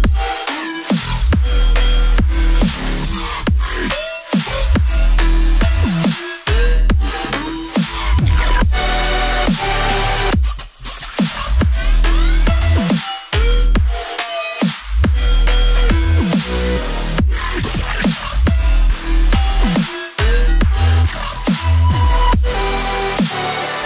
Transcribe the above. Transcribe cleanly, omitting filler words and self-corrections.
(no speech)